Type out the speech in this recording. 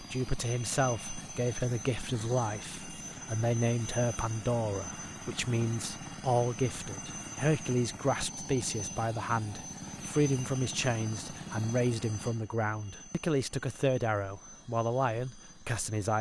Jupiter himself gave her the gift of life, and they named her Pandora, which means all gifted. Hercules grasped Theseus by the hand, freed him from his chains, and raised him from the ground. Hercules took a third arrow, while the lion, casting his eyes